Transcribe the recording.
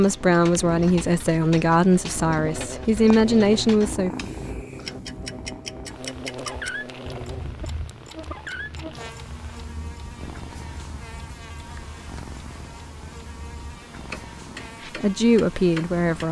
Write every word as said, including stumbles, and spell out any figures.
Thomas Browne was writing his essay on the Gardens of Cyrus. His imagination was so... A Jew appeared wherever